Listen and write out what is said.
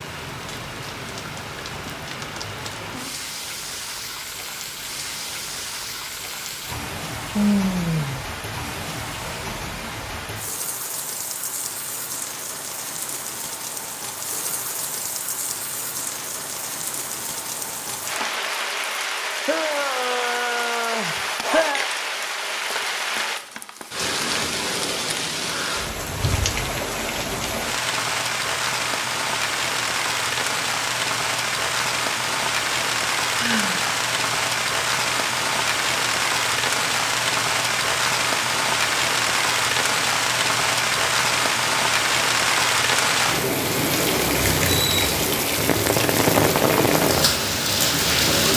(no speech)